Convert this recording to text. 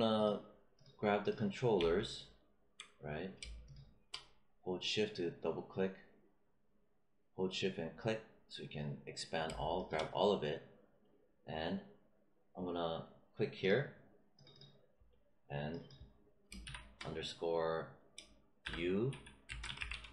grab the controllers, right? Hold shift to double click, hold shift and click so you can expand all, grab all of it, and I'm gonna click here and underscore U